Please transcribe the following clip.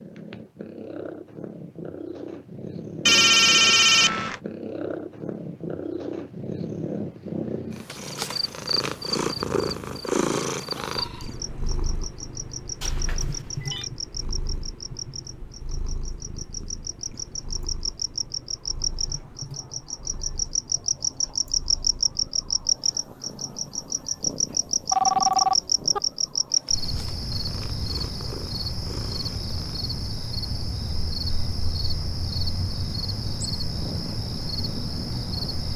(no speech)